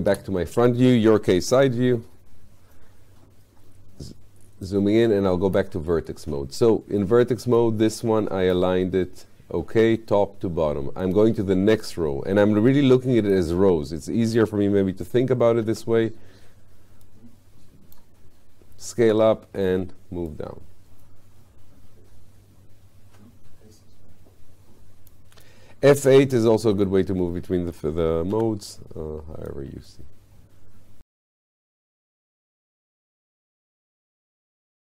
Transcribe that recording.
Back to my front view, your case side view. Zooming in, and I'll go back to vertex mode. So in vertex mode, this one I aligned it okay, top to bottom. I'm going to the next row, and I'm really looking at it as rows. It's easier for me maybe to think about it this way. Scale up and move down. F8 is also a good way to move between the modes, however you see.